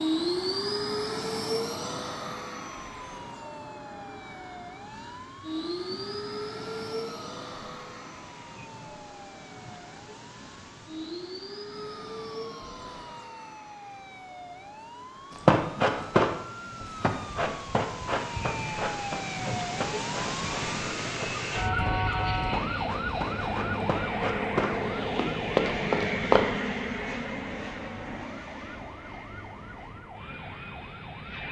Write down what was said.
(no speech)